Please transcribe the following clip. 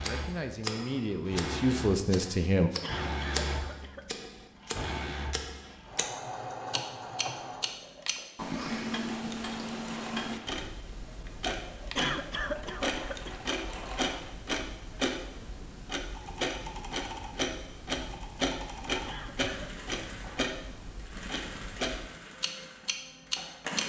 recognizing immediately its uselessness to him.